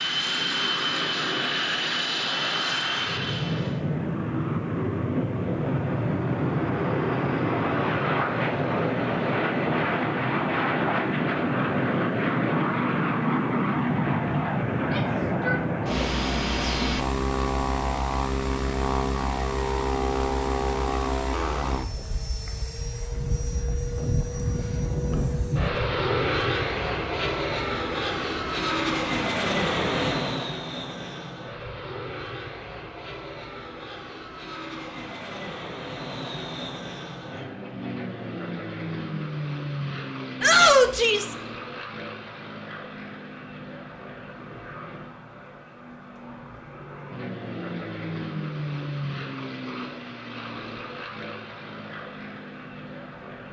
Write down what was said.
Jeez!